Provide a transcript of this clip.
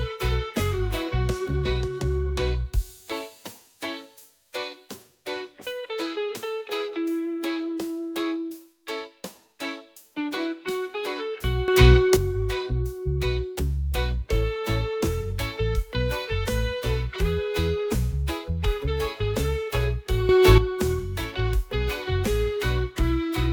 (no speech)